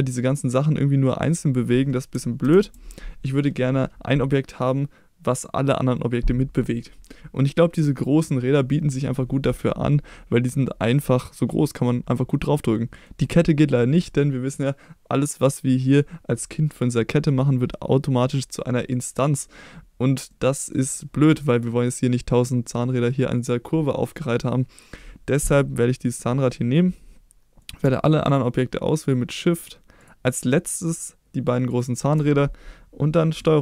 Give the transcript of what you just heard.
diese ganzen Sachen irgendwie nur einzeln bewegen, das ist ein bisschen blöd. Ich würde gerne ein Objekt haben, was alle anderen Objekte mitbewegt. Und ich glaube, diese großen Räder bieten sich einfach gut dafür an, weil die sind einfach so groß, kann man einfach gut draufdrücken. Die Kette geht leider nicht, denn wir wissen ja, alles, was wir hier als Kind von dieser Kette machen, wird automatisch zu einer Instanz. Und das ist blöd, weil wir wollen jetzt hier nicht 1000 Zahnräder hier an dieser Kurve aufgereiht haben. Deshalb werde ich dieses Zahnrad hier nehmen, werde alle anderen Objekte auswählen mit Shift. Als letztes die beiden großen Zahnräder und dann STRG